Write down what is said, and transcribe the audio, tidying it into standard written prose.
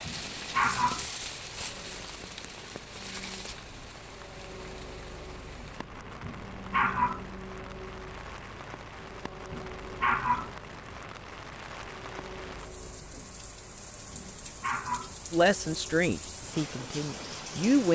Lesson Stream, he continued. You